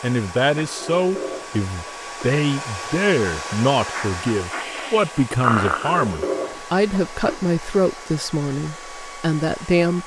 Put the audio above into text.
And if that is so, if they dare not forgive, what becomes of Harmon? I'd have cut my throat this morning, and that damn